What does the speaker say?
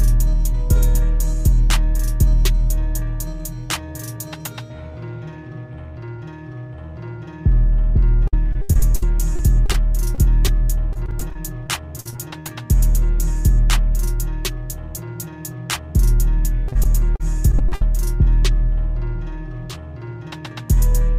(no speech)